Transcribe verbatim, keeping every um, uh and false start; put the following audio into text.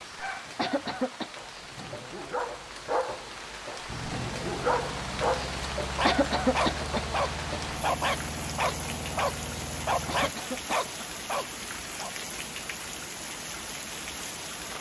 (no speech)